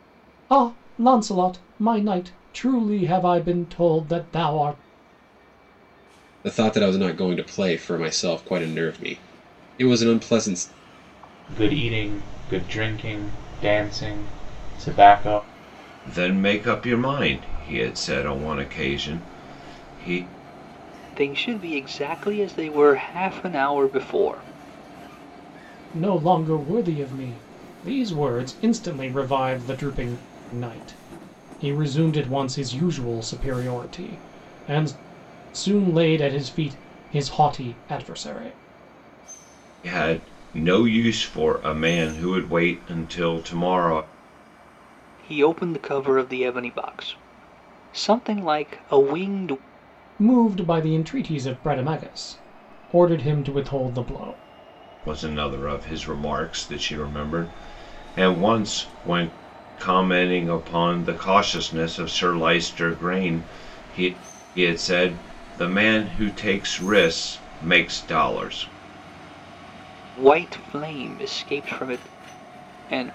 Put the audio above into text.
"Ah, Launcelot, my knight, truly have I been told that thou art..." The thought that I was not going to play for myself quite unnerved me. It was an unpleasant... Good eating, good drinking, dancing, tobacco. "Then make up your mind," he had said on one occasion. Things should be exactly as they were half an hour before. "No longer worthy of me." These words instantly revived the drooping knight. He resumed at once his usual superiority, and soon laid at his feet his haughty adversary. He had no use for a man who would wait until tomorrow. He opened the cover of the ebony box. Something like a winged... moved by the entreaties of Bratamegas, ordered him to withhold the blow. Was another of his remarks that she remembered, and once, when commenting upon the cautiousness of Sir Leicester Grain, he had said, "The man who takes risks makes dollars." White flame escaped from it, and